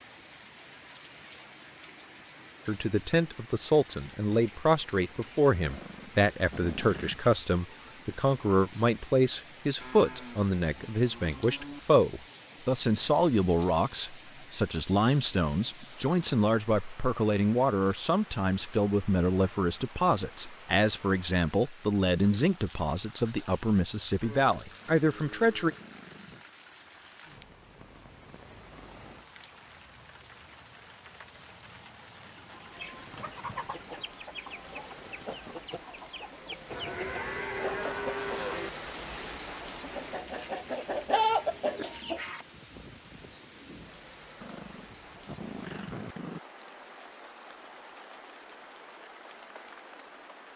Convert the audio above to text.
to the tent of the Sultan and lay prostrate before him, that, after the Turkish custom, the conqueror might place his foot on the neck of his vanquished foe. Thus insoluble rocks, such as limestones, joints enlarged by percolating water, are sometimes filled with metalliferous deposits, as, for example, the lead and zinc deposits of the upper Mississippi Valley. Either from treachery